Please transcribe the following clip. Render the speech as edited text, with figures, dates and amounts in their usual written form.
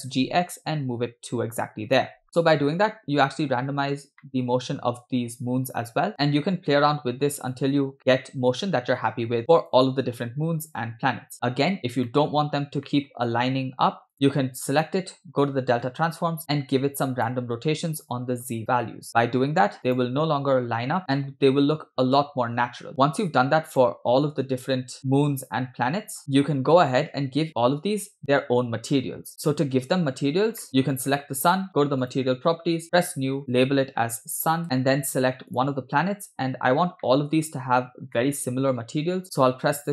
gx and move it to exactly there. So by doing that, you actually randomize the motion of these moons as well. And you can play around with this until you get motion that you're happy with for all of the different moons and planets. Again, if you don't want them to keep aligning up, you can select it, go to the delta transforms and give it some random rotations on the Z values. By doing that, they will no longer line up and they will look a lot more natural. Once you've done that for all of the different moons and planets, you can go ahead and give all of these their own materials. So to give them materials, you can select the sun, go to the material properties, press new, label it as sun, and then select one of the planets. And I want all of these to have very similar materials. So I'll press this